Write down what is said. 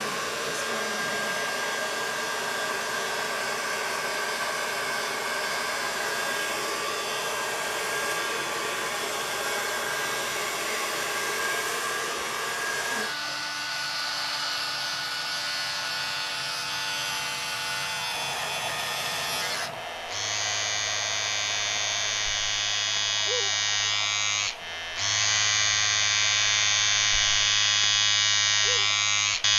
(no speech)